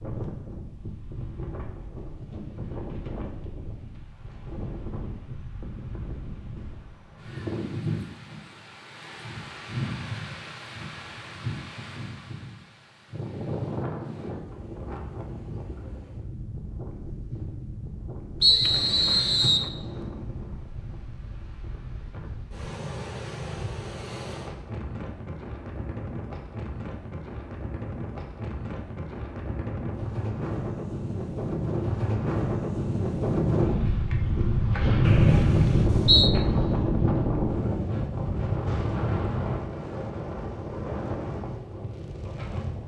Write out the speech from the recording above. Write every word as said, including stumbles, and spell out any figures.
(no speech)